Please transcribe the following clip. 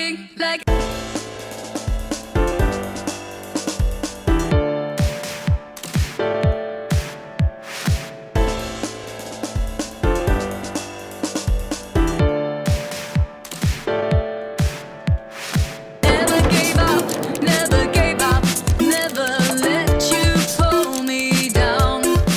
like